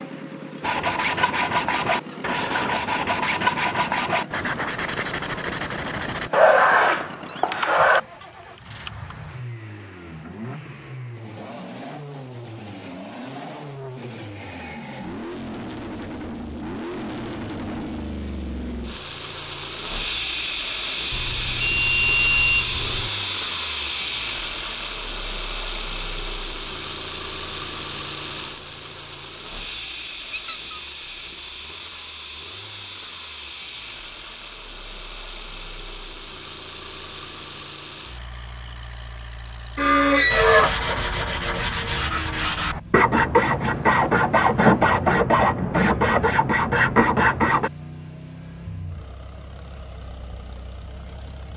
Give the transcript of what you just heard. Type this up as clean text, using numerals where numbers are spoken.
(no speech)